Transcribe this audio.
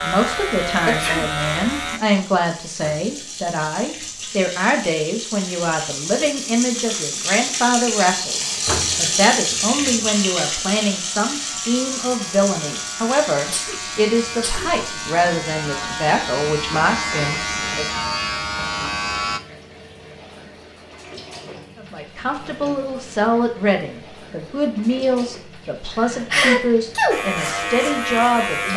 most of the time, old man, I am glad to say, said I. There are days when you are the living image of your grandfather Raffles, but that is only when you are planning some scheme of villainy. However, it is the pipe rather than the tobacco which marks him of my comfortable little cell at Reading, the good meals, the pleasant keepers, and a steady job of